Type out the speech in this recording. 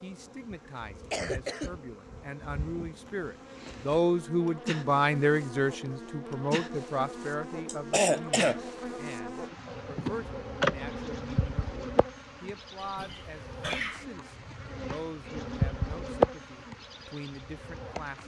He stigmatized as turbulent and unruly spirit those who would combine their exertions to promote the prosperity of the community and pervert the natural meaning of work. He applauds as good citizens those who have no sympathy between the different classes